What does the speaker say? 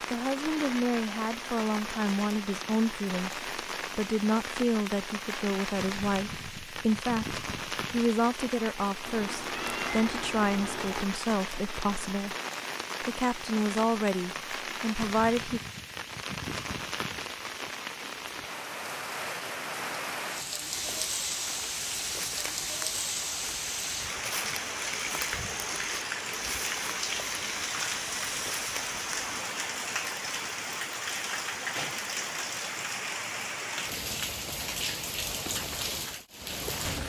The husband of Mary had for a long time wanted his own freedom, but did not feel that he could go without his wife. In fact, he resolved to get her off first, then to try and escape himself, if possible. The captain was all ready, and provided he